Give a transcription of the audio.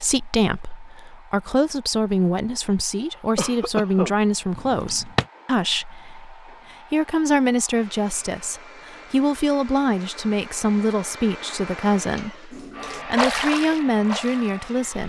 Seat damp. Are clothes absorbing wetness from seat, or seat absorbing dryness from clothes? Hush. Here comes our Minister of Justice. He will feel obliged to make some little speech to the cousin. And the 3 young men drew near to listen.